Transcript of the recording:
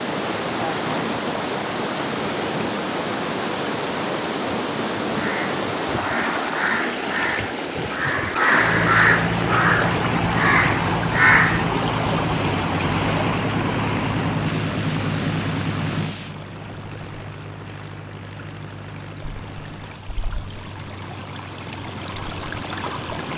(no speech)